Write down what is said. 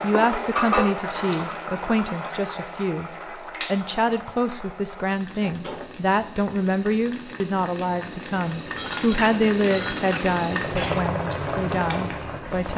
You asked the company to tea, acquaintance just a few, and chatted close with this grand thing, that, don't remember you, did not alive become, who had they lived had died but when they died. By